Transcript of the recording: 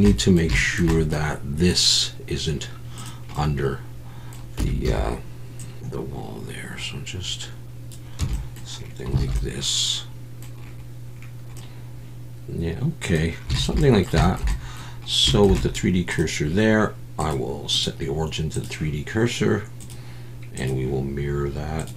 need to make sure that this isn't under the wall there. So just something like this. Yeah, okay, something like that. So with the 3D cursor there, I will set the origin to the 3D cursor, and we will mirror that